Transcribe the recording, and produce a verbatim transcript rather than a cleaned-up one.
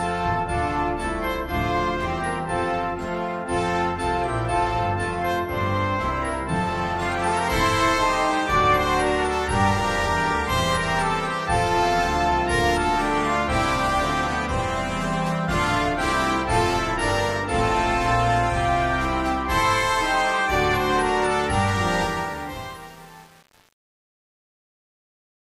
(no speech)